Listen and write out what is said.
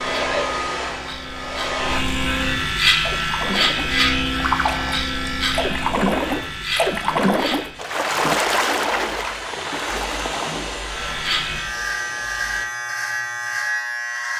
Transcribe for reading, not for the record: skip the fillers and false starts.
(no speech)